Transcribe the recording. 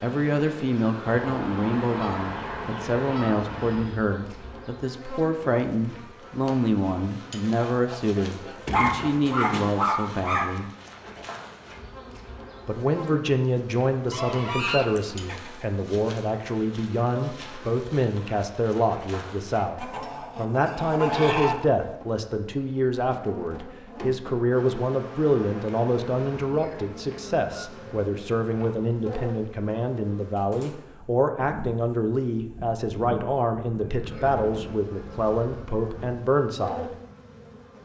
Every other female cardinal in Rainbow Valley had several males courting her, but this poor frightened, lonely one had never a suitor, and she needed love so badly. But when Virginia joined the Southern Confederacy and the war had actually begun, both men cast their lot with the South. From that time until his death, less than 2 years afterward, his career was one of brilliant and almost uninterrupted success, whether serving with an independent command in the Valley or acting under Lee as his right arm in the pitched battles with McClellan, Pope, and Burnside.